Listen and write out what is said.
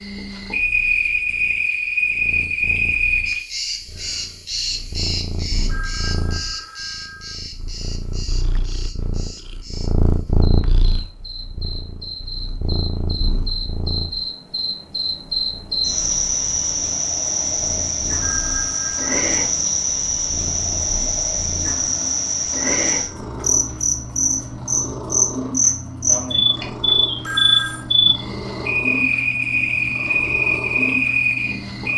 (no speech)